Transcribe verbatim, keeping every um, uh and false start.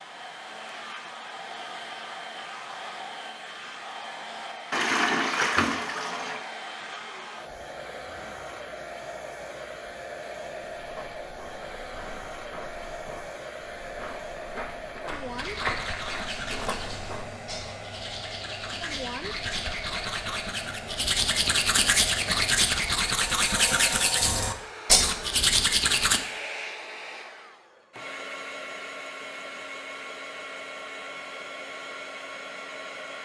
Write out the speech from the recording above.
(no speech)